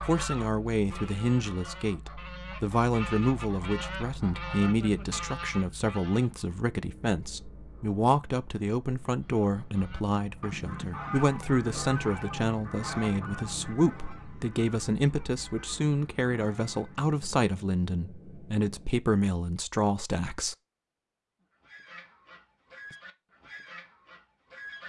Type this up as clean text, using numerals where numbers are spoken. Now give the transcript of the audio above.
Forcing our way through the hingeless gate, the violent removal of which threatened the immediate destruction of several lengths of rickety fence, we walked up to the open front door and applied for shelter. We went through the center of the channel thus made with a swoop that gave us an impetus which soon carried our vessel out of sight of Linden and its paper mill and straw stacks.